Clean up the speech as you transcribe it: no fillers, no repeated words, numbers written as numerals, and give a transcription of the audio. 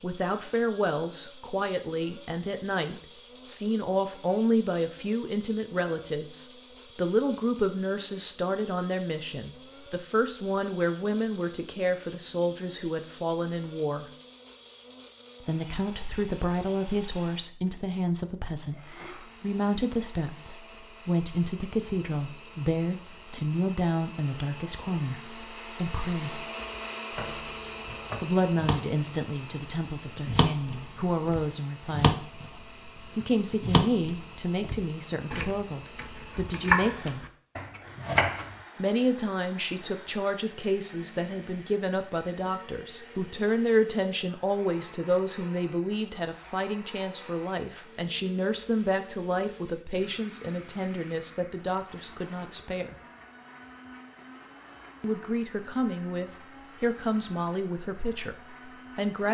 without farewells, quietly and at night, seen off only by a few intimate relatives. The little group of nurses started on their mission, the first one where women were to care for the soldiers who had fallen in war. Then the Count threw the bridle of his horse into the hands of a peasant, remounted the steps, went into the cathedral, there to kneel down in the darkest corner and pray. The blood mounted instantly to the temples of D'Artagnan, who arose and replied, "You came seeking me to make to me certain proposals, but did you make them?" Many a time she took charge of cases that had been given up by the doctors, who turned their attention always to those whom they believed had a fighting chance for life, and she nursed them back to life with a patience and a tenderness that the doctors could not spare. Would greet her coming with, "Here comes Molly with her pitcher," and